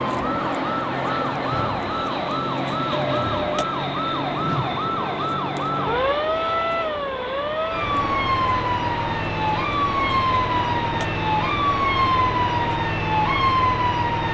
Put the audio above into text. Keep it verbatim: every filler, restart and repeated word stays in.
(no speech)